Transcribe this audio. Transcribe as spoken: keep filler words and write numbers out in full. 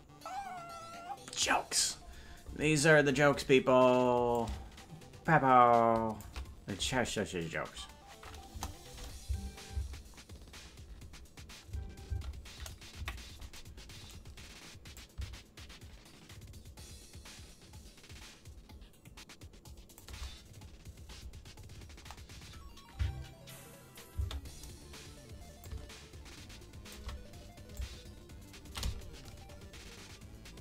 Jokes. These are the jokes, people. Papo. It's just such as jokes.